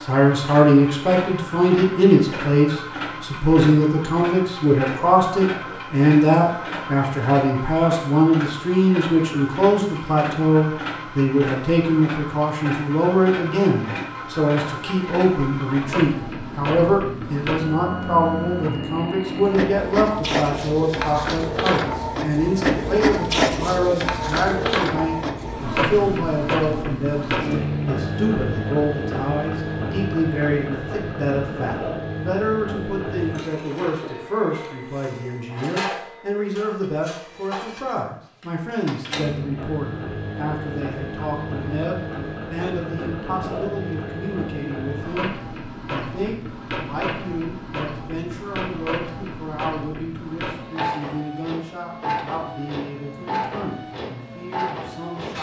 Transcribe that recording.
Cyrus Harding expected to find it in its place, supposing that the convicts would have crossed it, and that, after having passed one of the streams which enclosed the plateau, they would have taken the precaution to lower it again, so as to keep open the retreat. However, it was not probable that the convicts would have yet left the plateau of Prospect Heights. An instant later the Piraeus, dragged to the bank, was killed by a blow from Neb's stick. It stupidly rolled its eyes, deeply buried in a thick bed of fat. "Better to put things at the worst at first," replied the engineer, "and reserve the best for a surprise." "My friends," said the reporter, after they had talked of Neb, and of the impossibility of communicating with him, "I think, like you, that to venture on the road to the corral would be to risk receiving a gunshot without being able to return it, from fear of some shot